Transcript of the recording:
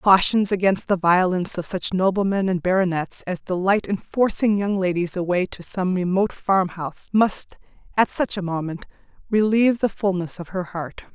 cautions against the violence of such noblemen and baronets as delight in forcing young ladies away to some remote farmhouse, must, at such a moment, relieve the fullness of her heart.